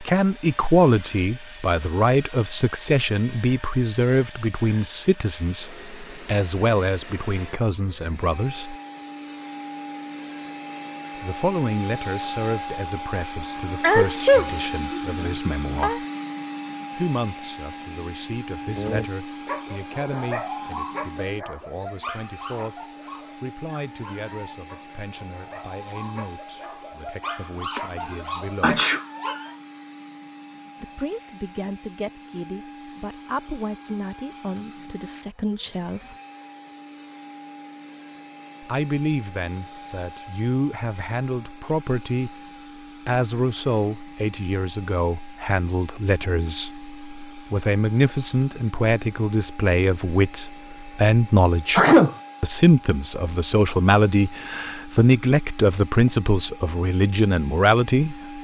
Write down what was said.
Can equality by the right of succession be preserved between citizens as well as between cousins and brothers? The following letter served as a preface to the first edition of this memoir. 2 months after the receipt of this letter, the Academy, in its debate of August 24th, replied to the address of its pensioner by a note, the text of which I give below. The prince began to get giddy, but up went Snati on to the second shelf. I believe, then, that you have handled property as Rousseau 80 years ago handled letters, with a magnificent and poetical display of wit and knowledge. The symptoms of the social malady, the neglect of the principles of religion and morality,